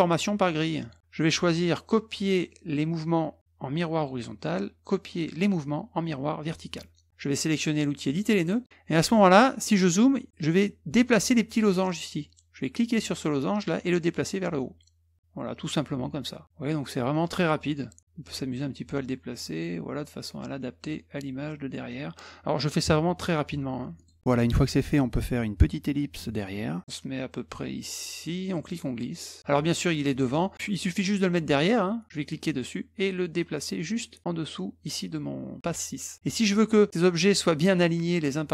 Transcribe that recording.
formation par grille. Je vais choisir copier les mouvements en miroir horizontal, copier les mouvements en miroir vertical. Je vais sélectionner l'outil éditer les nœuds, et à ce moment-là, si je zoome, je vais déplacer les petits losanges ici. Je vais cliquer sur ce losange là et le déplacer vers le haut. Voilà, tout simplement comme ça. Vous voyez, donc c'est vraiment très rapide. On peut s'amuser un petit peu à le déplacer, voilà, de façon à l'adapter à l'image de derrière. Alors je fais ça vraiment très rapidement, hein. Voilà, une fois que c'est fait, on peut faire une petite ellipse derrière. On se met à peu près ici, on clique, on glisse. Alors bien sûr, il est devant, il suffit juste de le mettre derrière, hein. Je vais cliquer dessus et le déplacer juste en dessous, ici, de mon passe 6. Et si je veux que ces objets soient bien alignés les uns par